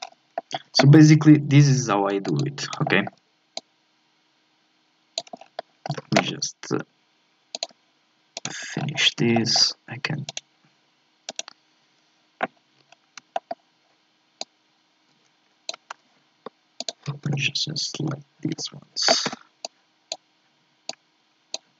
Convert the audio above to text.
So basically this is how I do it. Okay, let me just finish this. I can just select these ones.